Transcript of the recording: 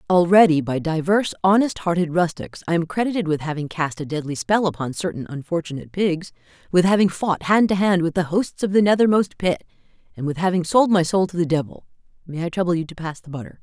Already, by diverse, honest-hearted rustics, I am credited with having cast a deadly spell upon certain unfortunate pigs, with having fought hand-to-hand with the hosts of the nethermost pit, and with having sold my soul to the devil. May I trouble you to pass the butter?